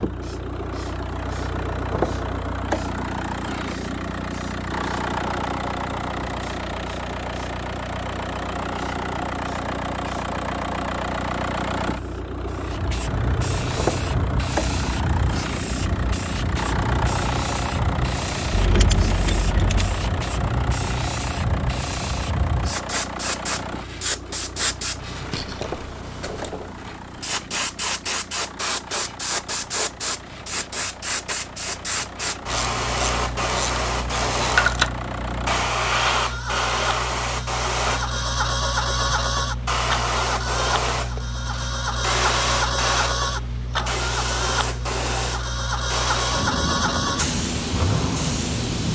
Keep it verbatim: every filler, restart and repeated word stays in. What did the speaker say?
(no speech)